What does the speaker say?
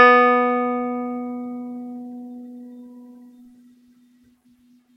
(no speech)